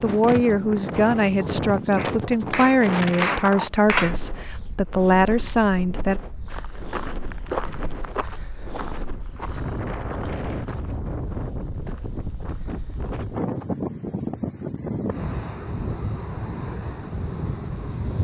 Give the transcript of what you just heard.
The warrior whose gun I had struck up looked inquiringly at Tarstarchus, but the latter signed that